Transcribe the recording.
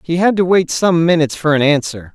He had to wait some minutes for an answer.